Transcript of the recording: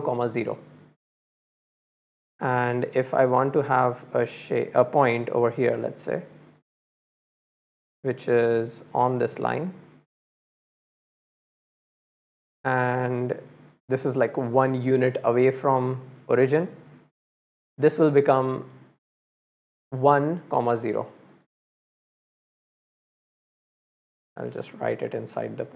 0,0. And if I want to have a point over here, let's say, which is on this line, and this is like 1 unit away from origin, this will become 1,0. I'll just write it inside the